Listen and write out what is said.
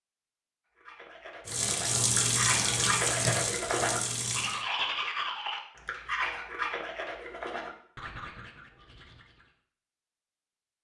(no speech)